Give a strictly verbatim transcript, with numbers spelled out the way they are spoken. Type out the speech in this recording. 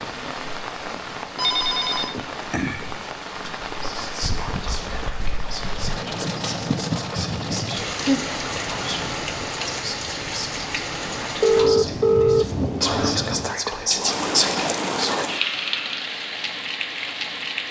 (no speech)